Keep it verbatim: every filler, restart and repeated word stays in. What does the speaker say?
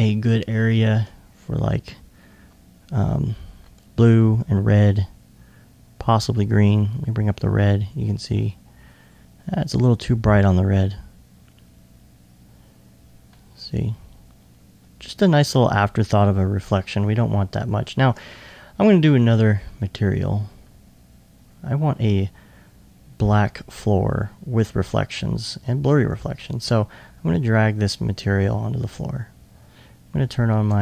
a good area for like um, blue and red, possibly green. Let me bring up the red. You can see uh, it's a little too bright on the red. Let's see, just a nice little afterthought of a reflection. We don't want that much. Now I'm going to do another material. I want a black floor with reflections and blurry reflections. So I'm going to drag this material onto the floor. I'm going to turn on my